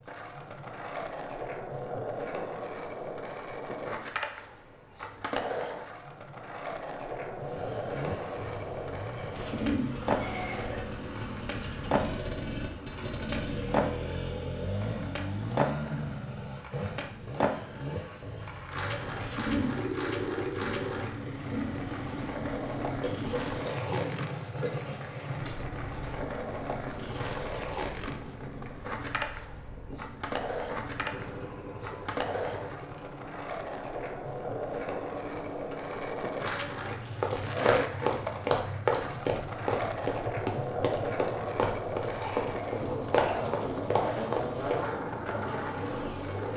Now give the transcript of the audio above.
(no speech)